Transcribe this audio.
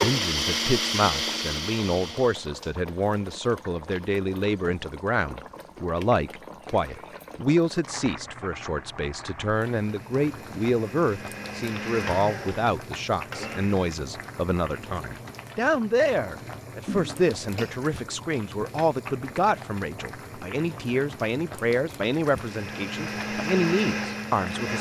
engines at pits' mouths, and lean old horses that had worn the circle of their daily labor into the ground, were alike quiet. Wheels had ceased for a short space to turn, and the great wheel of Earth seemed to revolve without the shocks and noises of another time. Down there! At first this and her terrific screams were all that could be got from Rachel, by any tears, by any prayers, by any representations, by any means. Arms with a